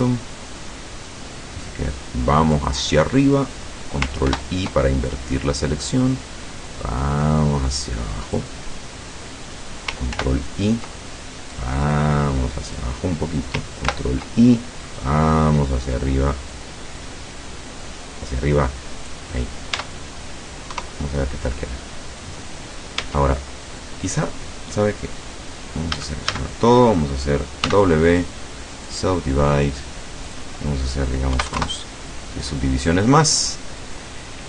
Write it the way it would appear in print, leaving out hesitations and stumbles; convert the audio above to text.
Vamos hacia arriba, control I para invertir la selección, vamos hacia abajo, control I, vamos hacia abajo un poquito, control I, vamos hacia arriba, ahí, vamos a ver qué tal queda. Ahora, quizá, ¿sabe qué? Vamos a seleccionar todo, vamos a hacer W, subdivide, vamos a hacer, digamos, unos 10 subdivisiones más.